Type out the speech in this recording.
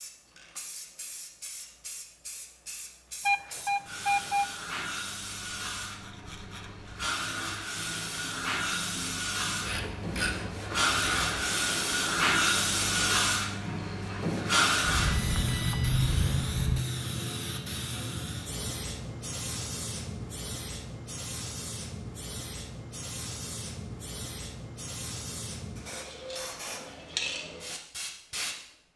(no speech)